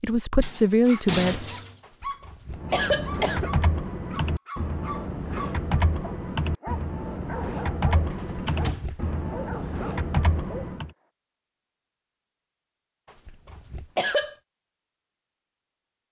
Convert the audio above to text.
It was put severely to bed.